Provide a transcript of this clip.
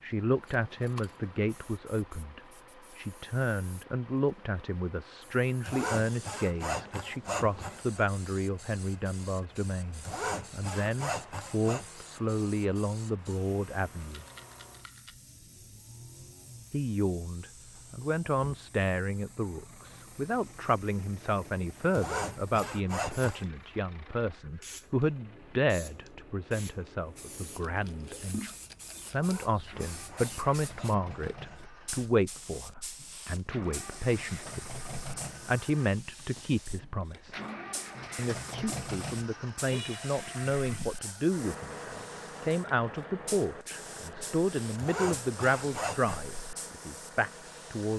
She looked at him as the gate was opened. She turned and looked at him with a strangely earnest gaze as she crossed the boundary of Henry Dunbar's domain, and then walked slowly along the broad avenue. He yawned and went on staring at the rooks, without troubling himself any further about the impertinent young person who had dared to present herself at the grand entrance. Clement Austin had promised Margaret to wait for her, and to wait patiently, and he meant to keep his promise. Acutely from the complaint of not knowing what to do with himself, came out of the porch and stood in the middle of the gravelled drive, with his back towards